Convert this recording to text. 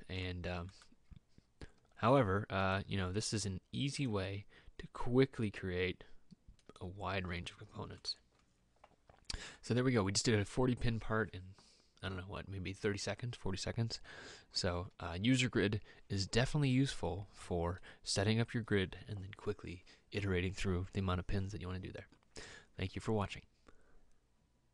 And however, this is an easy way to quickly create a wide range of components. So there we go. We just did a 40-pin part in, I don't know what, maybe 30 seconds, 40 seconds. So user grid is definitely useful for setting up your grid and then quickly iterating through the amount of pins that you want to do there. Thank you for watching.